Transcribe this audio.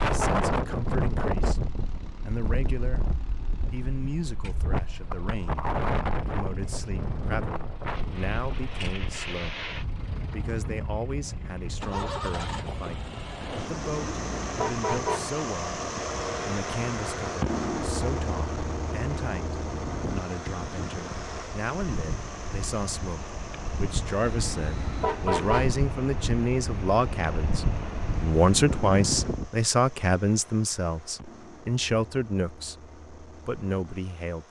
The sense of comfort increased, and the regular, even musical thresh of the rain promoted sleep rapidly. Now became slow, because they always had a strong spirit to fight. The boat had been built so well, and the canvas cover so tall and tight that not a drop entered. Now and then they saw smoke, which Jarvis said was rising from the chimneys of log cabins. Once or twice they saw cabins themselves in sheltered nooks, but nobody hailed